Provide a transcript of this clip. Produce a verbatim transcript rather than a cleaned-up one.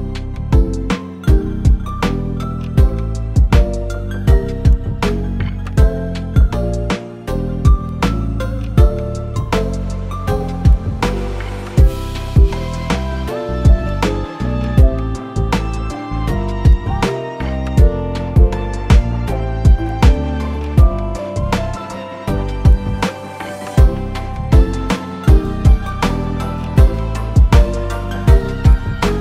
(no speech)